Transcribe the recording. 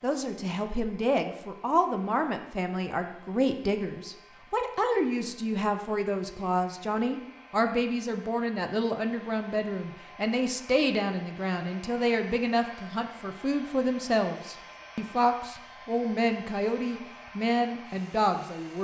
Those are to help him dig, for all the Marmot family are great diggers. What other use do you have for those claws, Johnny? Our babies are born in that little underground bedroom, and they stay down in the ground until they are big enough to hunt for food for themselves. Fox, old man Coyote, man, and dogs are